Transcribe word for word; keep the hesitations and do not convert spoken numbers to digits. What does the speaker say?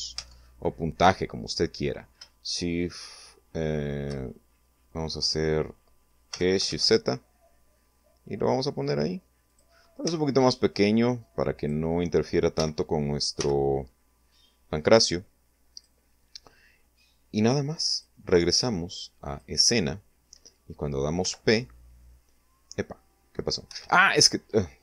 o puntaje, como usted quiera. Shift, eh, vamos a hacer G, Shift Z y lo vamos a poner ahí. Es un poquito más pequeño para que no interfiera tanto con nuestro pancracio. Y nada más, regresamos a escena y cuando damos P... Epa, ¿qué pasó? Ah, es que... Uh,